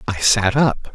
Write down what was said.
I sat up.